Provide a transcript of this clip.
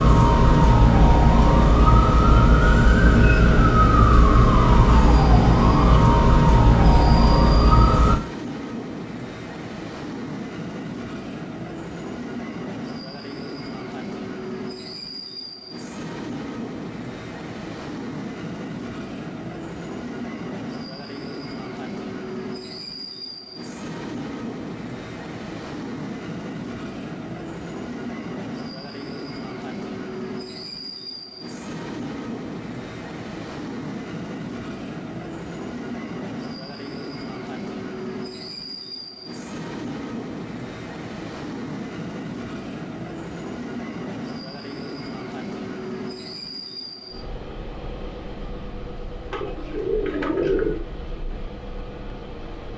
(no speech)